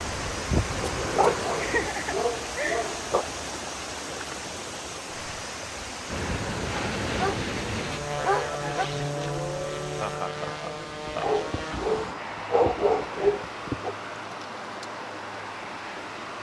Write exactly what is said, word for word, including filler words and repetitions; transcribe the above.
(no speech)